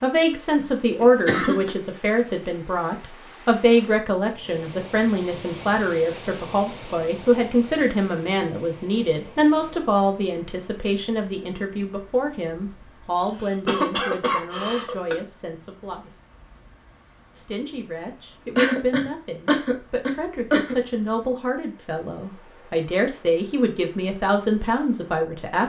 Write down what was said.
A vague sense of the order into which his affairs had been brought, a vague recollection of the friendliness and flattery of Serpuhovskoy, who had considered him a man that was needed, and most of all the anticipation of the interview before him, all blended into a general joyous sense of life. Stingy wretch, it would have been nothing, but Frederick is such a noble-hearted fellow. I dare say he would give me £1,000 if I were to ask